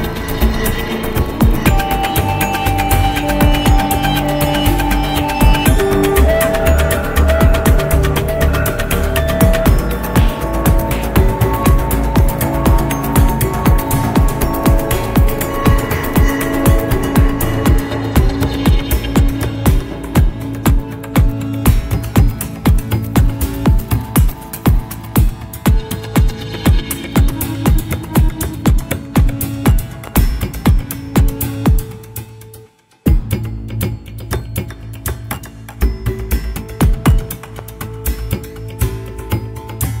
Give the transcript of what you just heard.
(no speech)